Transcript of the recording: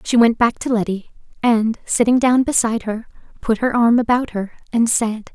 She went back to Letty, and, sitting down beside her, put her arm about her and said,